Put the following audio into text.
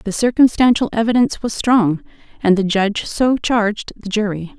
The circumstantial evidence was strong, and the judge so charged the jury.